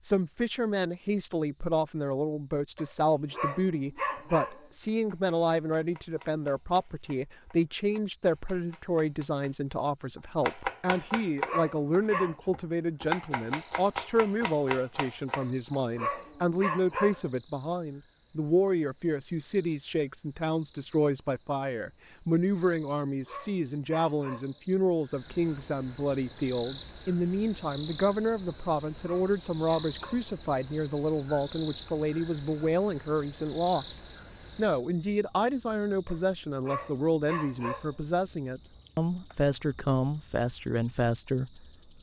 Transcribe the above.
Some fishermen hastily put off in their little boats to salvage the booty, but seeing men alive and ready to defend their property, they changed their predatory designs into offers of help. And he, like a learned and cultivated gentleman, ought to remove all irritation from his mind, and leave no trace of it behind. The warrior fierce, whose cities shakes and towns destroys by fire, maneuvering armies, seas and javelins, and funerals of kings and bloody fields. In the meantime, the governor of the province had ordered some robbers crucified near the little vault in which the lady was bewailing her recent loss. No, indeed, I desire no possession unless the world envies me for possessing it. Come, faster, and faster.